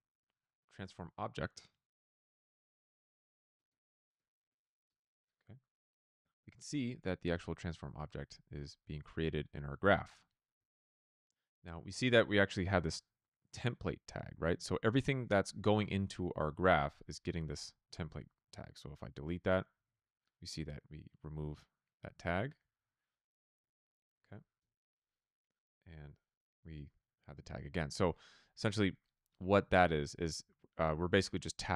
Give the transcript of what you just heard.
transform object. Okay. We can see that the actual transform object is being created in our graph. Now we see that we actually have this template tag, right? So everything that's going into our graph is getting this template tag. So if I delete that, we see that we remove that tag. Okay. And we have the tag again. So essentially what that is we're basically just